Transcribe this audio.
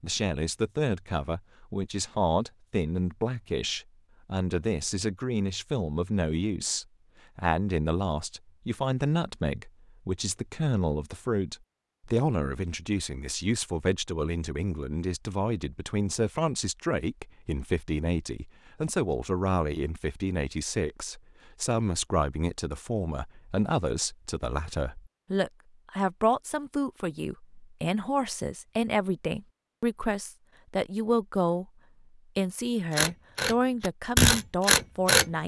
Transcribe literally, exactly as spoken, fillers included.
The shell is the third cover, which is hard, thin and blackish. Under this is a greenish film of no use. And in the last you find the nutmeg, which is the kernel of the fruit. The honour of introducing this useful vegetable into England is divided between Sir Francis Drake in fifteen eighty and Sir Walter Raleigh in fifteen eighty-six, some ascribing it to the former and others to the latter. Look, I have brought some food for you, and horses, and everything. Request that you will go and see her during the coming dark fortnight.